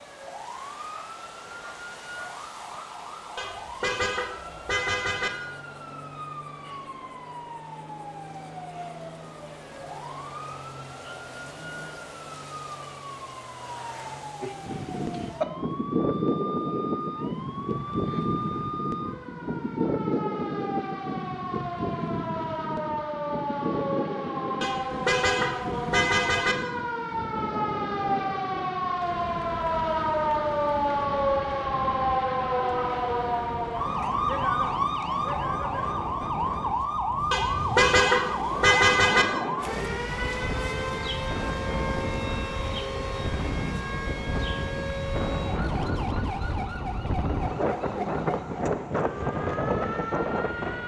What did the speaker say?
(no speech)